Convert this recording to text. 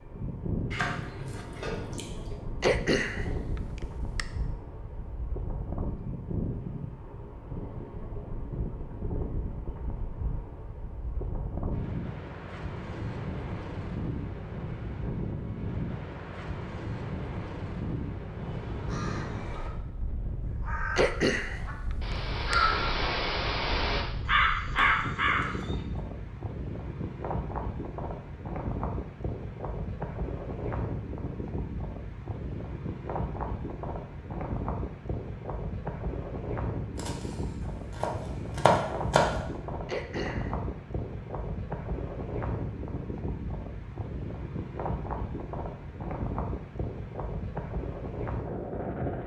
(no speech)